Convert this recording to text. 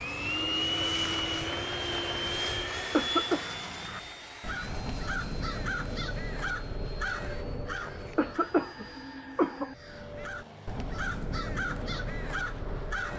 (no speech)